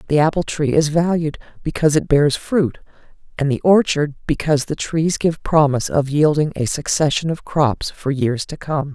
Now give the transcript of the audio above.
The apple tree is valued because it bears fruit, and the orchard because the trees give promise of yielding a succession of crops for years to come.